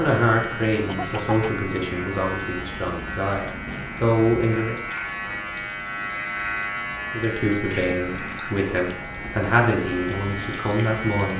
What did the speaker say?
Children are not trained for social position is obviously strong desire. So they're too prepared with them. And had they been, they wouldn't succumb that morning.